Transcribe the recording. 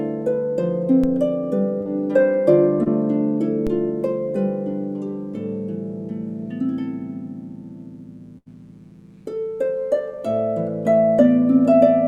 (no speech)